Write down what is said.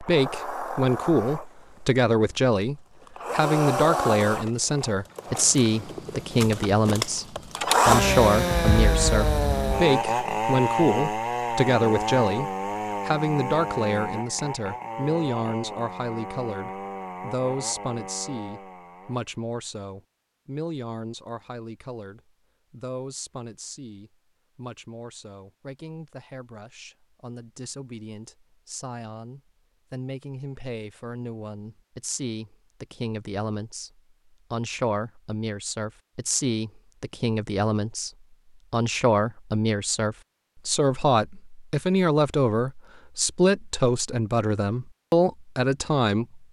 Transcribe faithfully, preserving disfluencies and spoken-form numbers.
Bake, when cool, together with jelly, having the dark layer in the center. At sea, the king of the elements. On shore, a mere serf. Bake, when cool, together with jelly, having the dark layer in the center. Mill yarns are highly colored. Those spun at sea, much more so. Mill yarns are highly colored. Those spun at sea, much more so. Raking the hairbrush on the disobedient scion, then making him pay for a new one. At sea, the king of the elements. On shore, a mere serf. At sea, the king of the elements. On shore, a mere serf. Serve hot. If any are left over, split, toast, and butter them, at a time